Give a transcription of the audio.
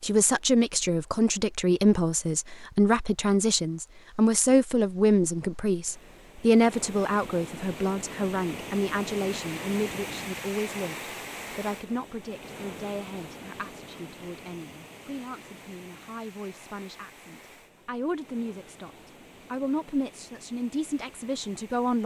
She was such a mixture of contradictory impulses and rapid transitions, and was so full of whims and caprice, the inevitable outgrowth of her blood, her rank, and the adulation amid which she had always lived, that I could not predict for a day ahead her attitude toward anyone. Queen answered me in a high-voiced Spanish accent. I ordered the music stopped. I will not permit such an indecent exhibition to go on